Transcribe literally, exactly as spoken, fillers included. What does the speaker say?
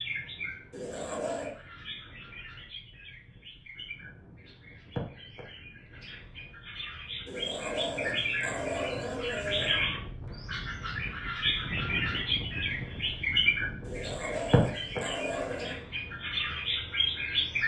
(no speech)